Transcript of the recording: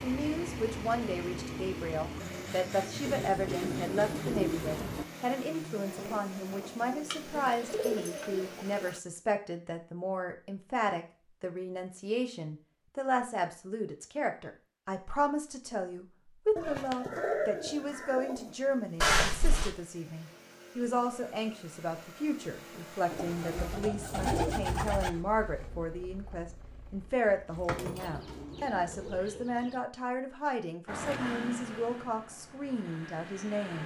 News, which one day reached Gabriel, that Bathsheba Everden had left the neighborhood, had an influence upon him which might have surprised any who never suspected that the more emphatic the renunciation, the less absolute its character. "I promised to tell you, with her love, that she was going to Germany with her sister this evening." He was also anxious about the future, reflecting that the police must detain Helen and Margaret for the inquest and ferret the whole thing out. And I suppose the man got tired of hiding, for suddenly Mrs. Wilcox screamed out his name.